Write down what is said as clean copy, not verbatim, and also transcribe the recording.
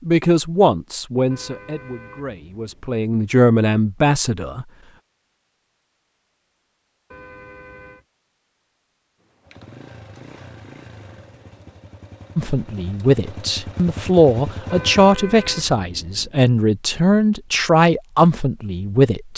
Because once, when Sir Edward Grey was playing the German ambassador, triumphantly with it on the floor a chart of exercises, and returned triumphantly with it.